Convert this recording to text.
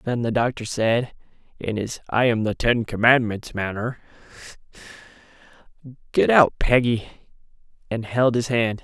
Then the doctor said, in his I am the 10 Commandments manner, "Get out, Peggy," and held his hand.